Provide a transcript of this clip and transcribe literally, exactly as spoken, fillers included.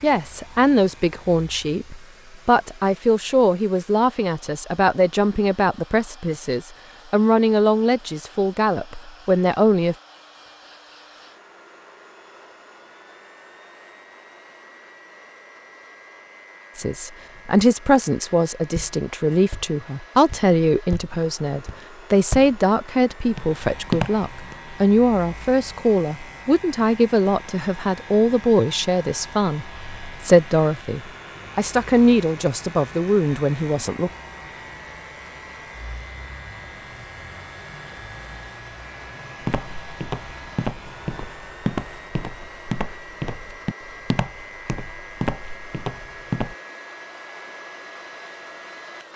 Yes, and those big horned sheep. But I feel sure he was laughing at us about their jumping about the precipices and running along ledges full gallop when they're only a and his presence was a distinct relief to her. I'll tell you, interposed Ned. They say dark-haired people fetch good luck, and you are our first caller. Wouldn't I give a lot to have had all the boys share this fun, said Dorothy. I stuck a needle just above the wound when he wasn't looking.